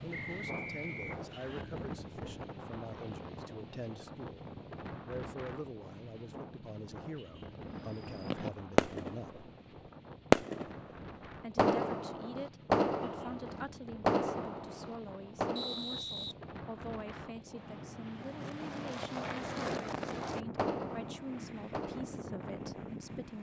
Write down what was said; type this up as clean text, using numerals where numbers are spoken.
In the course of 10 days I recovered sufficiently from my injuries to attend school, where for a little while I was looked upon as a hero, on account of having been thrown up. And endeavored to eat it, but found it utterly impossible to swallow a single morsel, although I fancied that some little alleviation of my sufferings was obtained by chewing small pieces of it and spitting